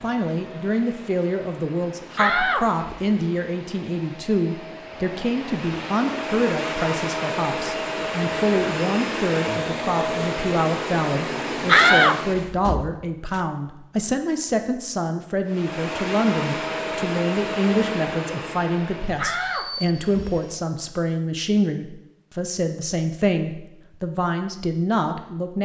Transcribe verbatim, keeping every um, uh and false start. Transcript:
Finally, during the failure of the world's hop crop in the year eighteen eighty-two, there came to be unheard of prices for hops, and fully one-third of the crop in the Puyallup Valley was sold for a dollar a pound. I sent my second son, Fred Meeker, to London to learn the English methods of fighting the pest and to import some spraying machinery. He said the same thing. The vines did not look